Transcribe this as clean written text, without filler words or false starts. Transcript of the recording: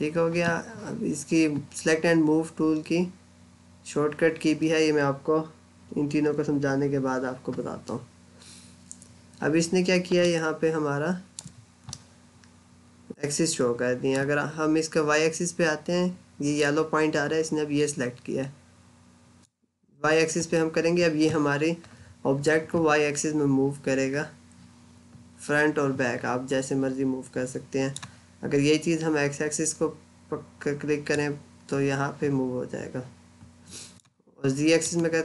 ठीक हो गया। अब इसकी सेलेक्ट एंड मूव टूल की शॉर्टकट की भी है, ये मैं आपको इन तीनों को समझाने के बाद आपको बताता हूँ। अब इसने क्या किया, यहाँ पे हमारा एक्सिस शो कर दिए। अगर हम इसका वाई एक्सिस पे आते हैं, ये येलो पॉइंट आ रहा है, इसने अब ये सिलेक्ट किया है। वाई एक्सिस पे हम करेंगे, अब ये हमारे ऑब्जेक्ट को वाई एक्सिस में मूव करेगा, फ्रंट और बैक आप जैसे मर्जी मूव कर सकते हैं। अगर ये चीज़ हम एक्स एक्सिस को क्लिक करें तो यहाँ पे मूव हो जाएगा, और जी एक्सिस में